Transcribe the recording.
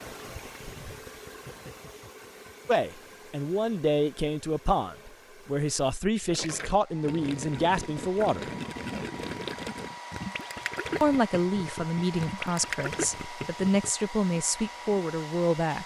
And one day it came to a pond, where he saw 3 fishes caught in the reeds and gasping for water. Form like a leaf on the meeting of cross currents, that the next ripple may sweep forward or whirl back.